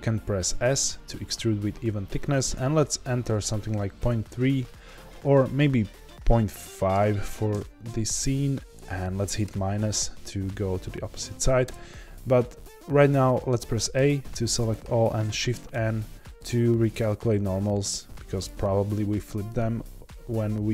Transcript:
You can press S to extrude with even thickness, and let's enter something like 0.3 or maybe 0.5 for this scene, and let's hit minus to go to the opposite side. But right now let's press A to select all and Shift N to recalculate normals, because probably we flipped them when we